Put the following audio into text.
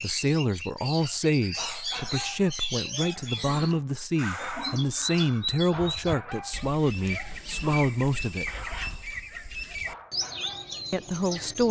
The sailors were all saved, but the ship went right to the bottom of the sea, and the same terrible shark that swallowed me swallowed most of it. Get the whole story.